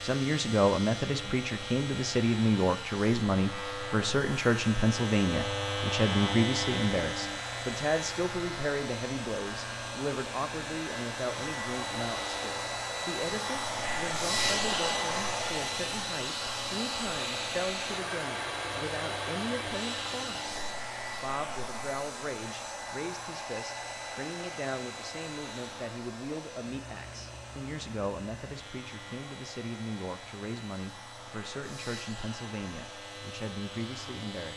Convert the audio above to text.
Some years ago, a Methodist preacher came to the city of New York to raise money for a certain church in Pennsylvania, which had been previously embarrassed. But Tad skillfully parried the heavy blows, delivered awkwardly and without any great amount of skill. The edifice, when brought by the workmen to a certain height, 3 times fell to the ground, without any apparent cause. Bob, with a growl of rage, raised his fist, bringing it down with the same movement that he would wield a meat axe. Some years ago, a Methodist preacher came to the city of New York to raise money for a certain church in Pennsylvania, which had been previously embarrassed.